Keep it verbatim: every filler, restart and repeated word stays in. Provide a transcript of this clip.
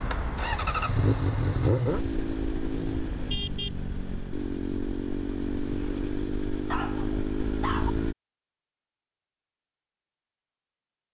(no speech)